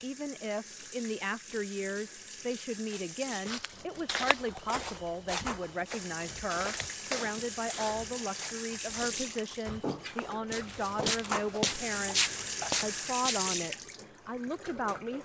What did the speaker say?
Even if, in the after years, they should meet again, it was hardly possible that he would recognize her, surrounded by all the luxuries of her position, the honored daughter of noble parents. I trod on it. I looked about me